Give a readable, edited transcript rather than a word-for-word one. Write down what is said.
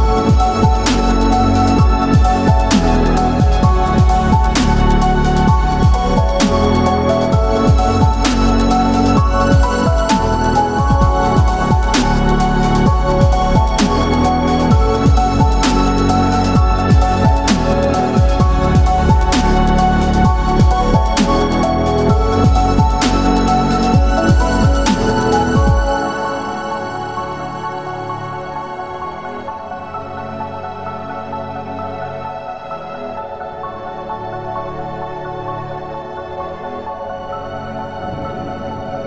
(no speech)